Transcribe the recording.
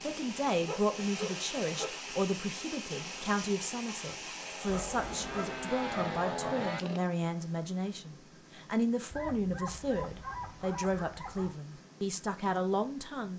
Second day brought me to the cherished, or the prohibited, county of Somerset, for as such was it dwelt on by turns in Marianne's imagination, and in the forenoon of the third they drove up to Cleveland. He stuck out a long tongue